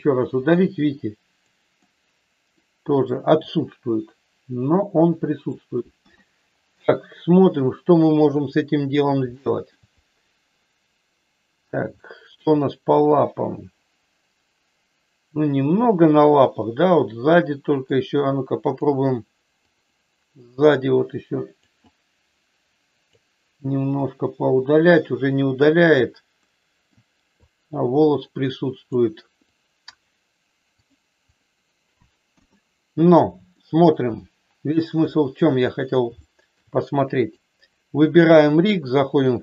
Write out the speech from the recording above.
Еще раз удалить, видите, тоже отсутствует. Но он присутствует. Так, смотрим, что мы можем с этим делом сделать. Так, что у нас по лапам? Ну, немного на лапах, да, вот сзади только еще, а ну-ка попробуем сзади вот еще немножко поудалять, уже не удаляет, а волос присутствует. Но, смотрим, весь смысл в чем я хотел посмотреть. Выбираем риг, заходим